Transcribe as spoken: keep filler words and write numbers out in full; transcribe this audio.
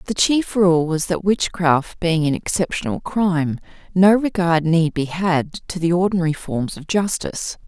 The chief rule was that witchcraft being an exceptional crime, no regard need be had to the ordinary forms of justice.